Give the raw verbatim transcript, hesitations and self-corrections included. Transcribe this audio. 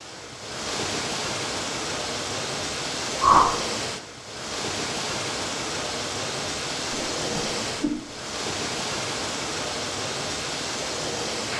(no speech)